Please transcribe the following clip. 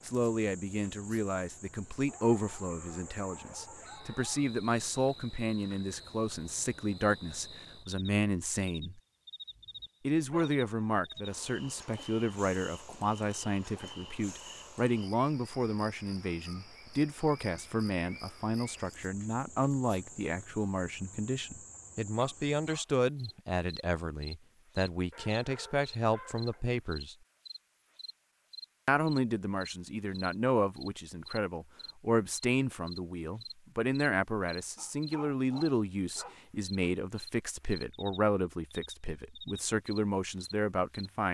Slowly I began to realize the complete overflow of his intelligence, to perceive that my sole companion in this close and sickly darkness was a man insane. It is worthy of remark that a certain speculative writer of quasi-scientific repute, writing long before the Martian invasion, did forecast for man a final structure not unlike the actual Martian condition. It must be understood, added Everly, that we can't expect help from the papers. Not only did the Martians either not know of, which is incredible, or abstain from the wheel, but in their apparatus singularly little use is made of the fixed pivot or relatively fixed pivot, with circular motions thereabout confined